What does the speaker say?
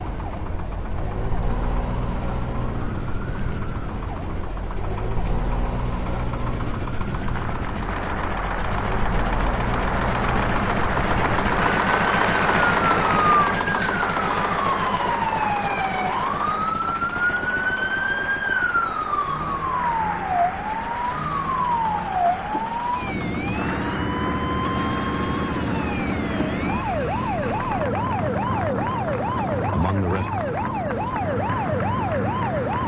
Among the rest